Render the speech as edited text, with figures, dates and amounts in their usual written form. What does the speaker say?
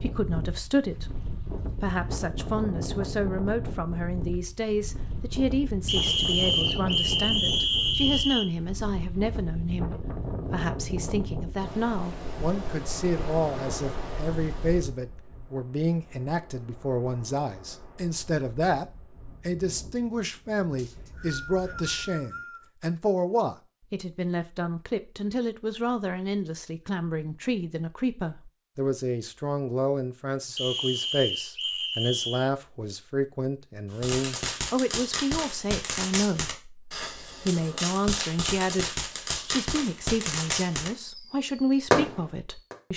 He could not have stood it. Perhaps such fondness was so remote from her in these days that she had even ceased to be able to understand it. She has known him as I have never known him. Perhaps he's thinking of that now. One could see it all as if every phase of it were being enacted before one's eyes. Instead of that, a distinguished family is brought to shame. And for what? It had been left unclipped until it was rather an endlessly clambering tree than a creeper. There was a strong glow in Francis Oakley's face, and his laugh was frequent and ringing. Oh, it was for your sake, I know. He made no answer, and she added, "She's been exceedingly generous. Why shouldn't we speak of it?"